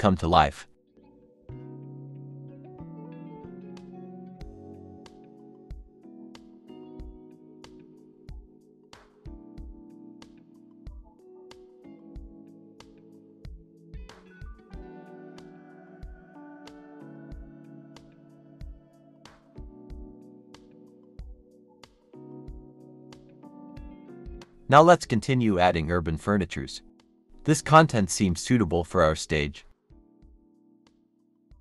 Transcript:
come to life. Now let's continue adding urban furnitures. This content seems suitable for our stage.